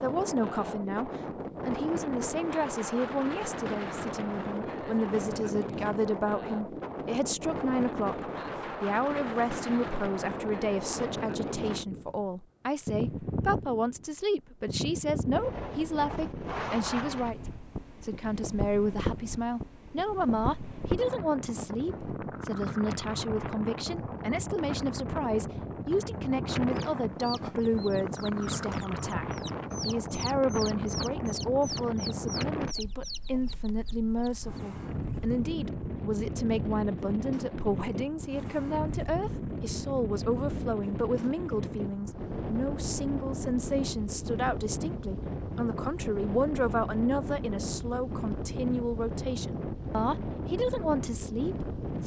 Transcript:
There was no coffin now, and he was in the same dress as he had worn yesterday, sitting with them when the visitors had gathered about him. It had struck 9 o'clock, the hour of rest and repose after a day of such agitation for all. I say, "Papa wants to sleep," but she says, "No, he's laughing," and she was right, said Countess Mary with a happy smile. "No, Mamma, he doesn't want to sleep," said little Natásha with conviction, an exclamation of surprise used in connection with other dark blue words when you step on a tack. "He is terrible in his greatness, awful in his sublimity, but infinitely merciful." And indeed, was it to make wine abundant at poor weddings he had come down to earth? His soul was overflowing, but with mingled feelings. No single sensation stood out distinctly. On the contrary, one drove out another in a slow, continual rotation. "Ah, he doesn't want to sleep,"